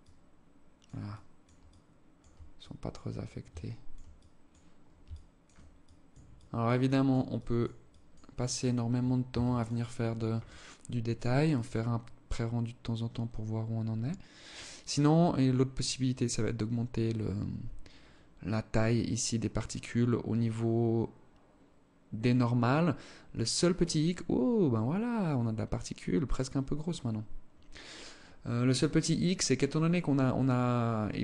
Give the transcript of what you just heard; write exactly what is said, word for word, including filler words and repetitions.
Voilà. Ils sont pas trop affectés. Alors évidemment, on peut passer énormément de temps à venir faire de, du détail, en faire un pré-rendu de temps en temps pour voir où on en est. Sinon, l'autre possibilité, ça va être d'augmenter la taille ici des particules au niveau des normales. Le seul petit hic, oh ben voilà, on a de la particule presque un peu grosse maintenant. Euh, le seul petit hic, c'est qu'étant donné qu'on a, on a